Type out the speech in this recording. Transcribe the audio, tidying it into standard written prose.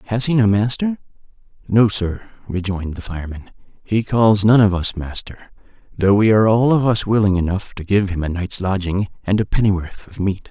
"Has he no master?" "No, sir," rejoined the fireman. "He calls none of us master, though we are all of us willing enough to give him a night's lodging and a pennyworth of meat."